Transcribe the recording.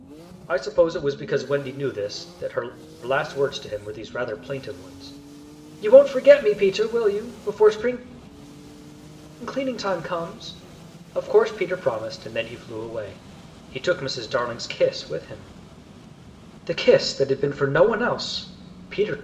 I suppose it was because Wendy knew this, that her last words to him were these rather plaintive ones. "You won't forget me, Peter, will you, before spring cleaning time comes?" Of course Peter promised, and then he flew away. He took Mrs. Darling's kiss with him. The kiss that had been for no one else. Peter